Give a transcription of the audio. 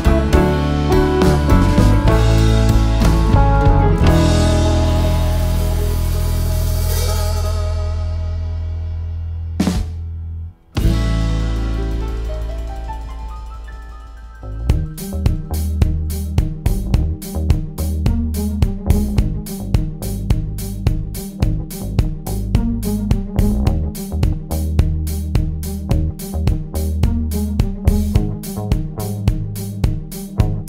(no speech)